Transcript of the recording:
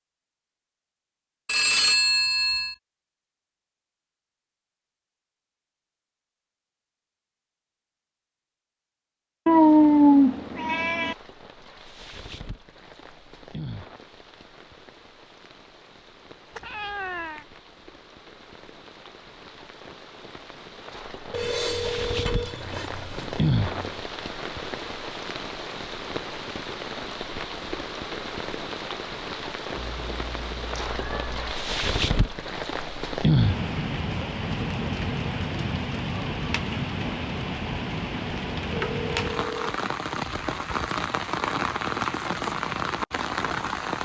(no speech)